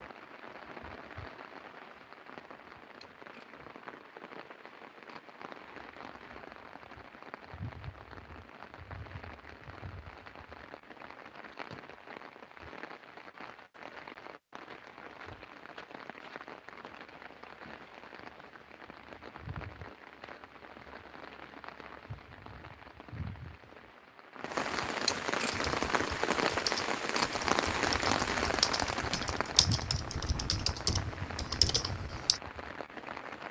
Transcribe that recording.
(no speech)